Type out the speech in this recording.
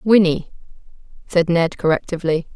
Winnie, said Ned correctively.